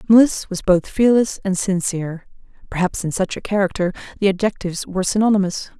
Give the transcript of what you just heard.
Mliss was both fearless and sincere. Perhaps in such a character, the adjectives were synonymous.